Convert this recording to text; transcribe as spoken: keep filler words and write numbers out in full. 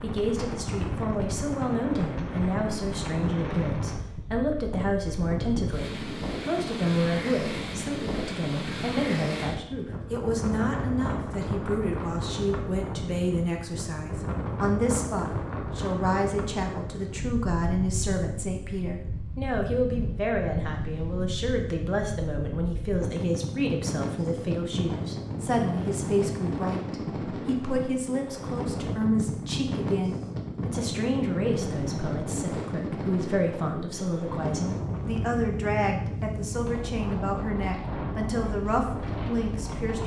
He gazed at the street formerly so well known to him, and now so strange in appearance, and looked at the houses more attentively. Most of them were of wood, slightly put together, and many had a thatched roof. It was not enough that he brooded while she went to bathe and exercise. On this spot shall rise a chapel to the true God and his servant, Saint Peter. No, he will be very unhappy, and will assuredly bless the moment when he feels that he has freed himself from the fatal shoes. Suddenly his face grew bright. He put his lips close to Irma's cheek again. It's a strange race, those poets, said the clerk, who was very fond of soliloquizing. The other dragged at the silver chain about her neck until the rough links pierced